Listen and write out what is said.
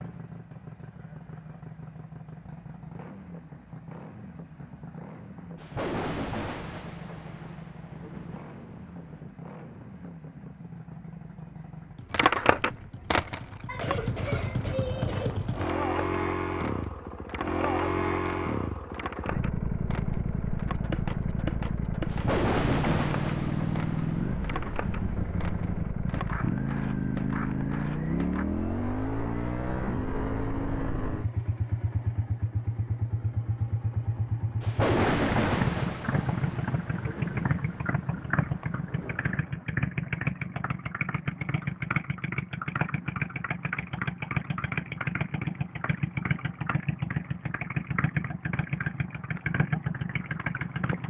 (no speech)